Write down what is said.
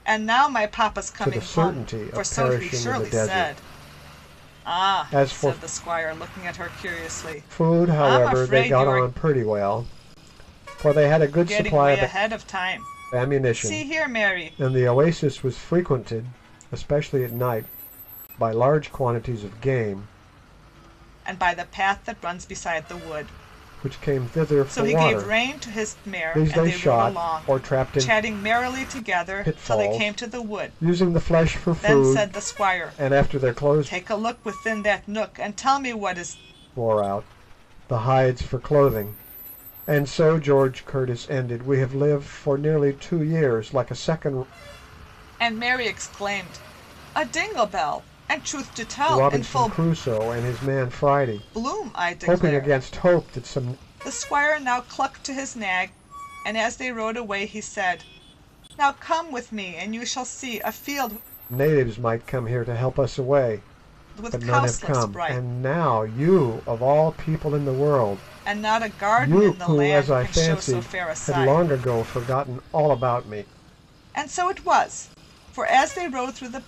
And now my papa's coming home, for so he surely said. Ah, said the squire, looking at her curiously. Food, however, they got on pretty well, for they had a good supply of ammunition. See here, Mary. And the oasis was frequented, especially at night, by large quantities of game, and by the path that runs beside the wood, which came thither for water. So he gave rein to his mare, and they rode along, or trapped in chatting merrily together till they came to the wood, using the flesh for food. Then said the squire, and after their clothes, take a look within that nook, and tell me what is wore out, the hides for clothing. And so George Curtis ended. We have lived for nearly 2 years, like a second. And Mary exclaimed, a dingle bell, and truth to tell, Robinson Crusoe and his man Friday. Bloom, I declare. Hoping against hope that some. The squire now clucked to his nag, and as they rode away he said, now come with me, and you shall see a field. Natives might come here to help us away, with but none have come. Bright. And now you, of all people in the world, and not a garden in the land, as I fancied, so fair a sight, had long ago forgotten all about me. And so it was, for as they rode through the